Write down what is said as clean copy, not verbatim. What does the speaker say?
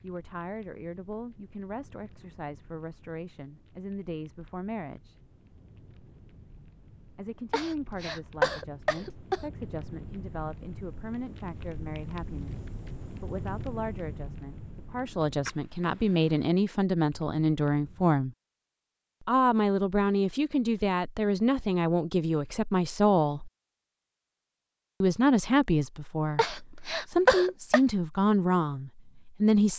you are tired or irritable, you can rest or exercise for restoration, as in the days before marriage. As a continuing part of this life adjustment, sex adjustment can develop into a permanent factor of married happiness. But without the larger adjustment, the partial adjustment cannot be made in any fundamental and enduring form. Ah, my little brownie, if you can do that, there is nothing I won't give you except my soul. He was not as happy as before. Something seemed to have gone wrong, and then he